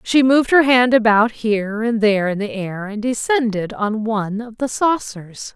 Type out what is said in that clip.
She moved her hand about here and there in the air and descended on one of the saucers.